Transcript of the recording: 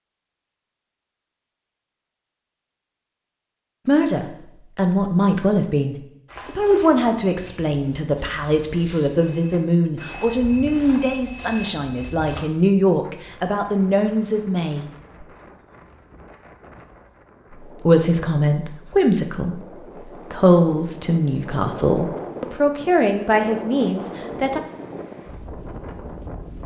Murder, and what might well have been. Suppose one had to explain to the pallid people of the thither moon what a noonday sunshine is like in New York about the nones of May. Was his comment whimsical? Coals to Newcastle. Procuring by his means that